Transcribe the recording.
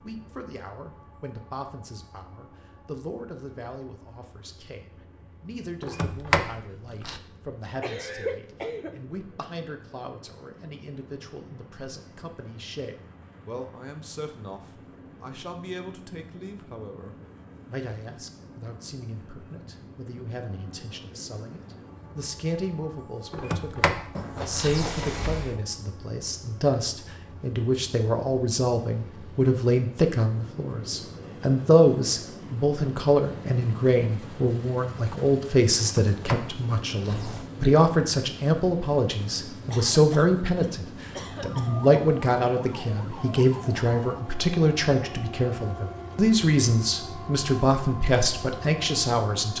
Weak for the hour, when to Bothin's bower the lord of the valley with offers came, neither does the moon hide her light from the heavens tonight, and weep behind her clouds or any individual in the present company's shame. Well, I am certain of. I shall be able to take leave, however. Might I ask, without seeming impertinent, whether you have any intention of selling it? The scanty movables partook of it, save for the cleanliness of the place. The dust, into which they were all resolving, would have lain thick on the floors, and those, both in color and in grain, were worn like old faces that had kept much alone. But he offered such ample apologies, and was so very penitent, that when Lightwood got out of the cab, he gave the driver a particular charge to be careful of him. For these reasons Mr. Boffin passed but anxious hours until